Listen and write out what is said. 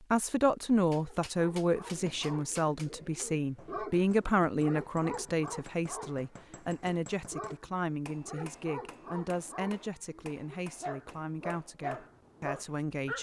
As for Dr. North, that overworked physician was seldom to be seen, being apparently in a chronic state of hastily and energetically climbing into his gig, and as energetically and hastily climbing out again, to engage